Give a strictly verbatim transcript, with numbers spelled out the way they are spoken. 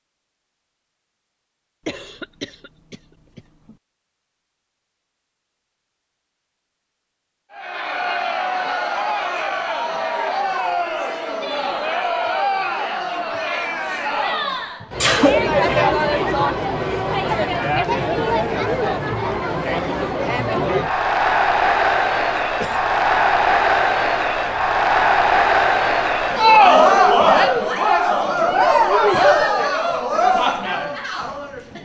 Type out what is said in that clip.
(no speech)